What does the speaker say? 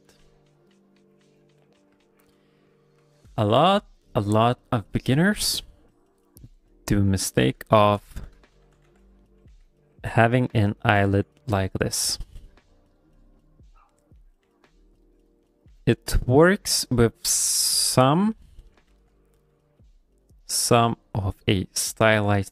A lot of beginners do mistake of having an eyelid like this. It works with some of a stylized